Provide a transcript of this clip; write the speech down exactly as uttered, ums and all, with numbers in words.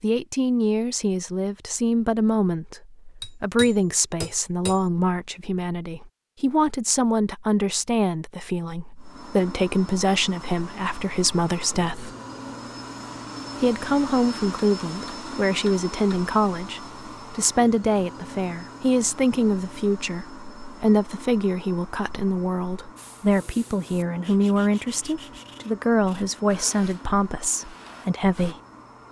The eighteen years he has lived seem but a moment, a breathing space in the long march of humanity. He wanted someone to understand the feeling that had taken possession of him after his mother's death. He had come home from Cleveland, where she was attending college, to spend a day at the fair. He is thinking of the future, and of the figure he will cut in the world. There are people here in whom you are interested? To the girl, his voice sounded pompous and heavy.